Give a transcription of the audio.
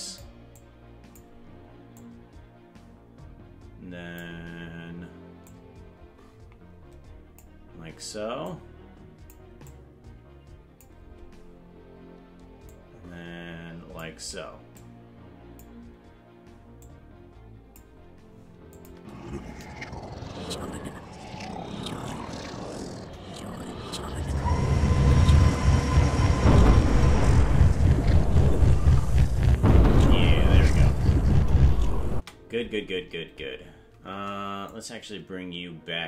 And then like so. And then like so. Good. Let's actually bring you back